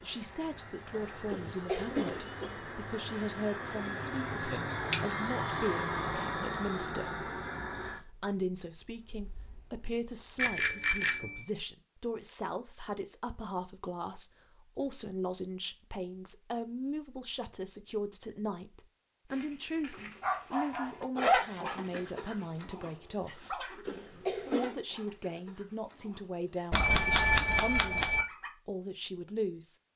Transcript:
She said that Lord Fawn was in the Cabinet, because she had heard some one speak of him as not being a Cabinet Minister, and in so speaking appeared to slight his political position. The door itself had its upper half of glass, also in lozenge panes, a movable shutter secured it at night, and in truth Lizzie almost had made up her mind to break it off. All that she would gain did not seem to weigh down sufficiently the preponderance, all that she would lose.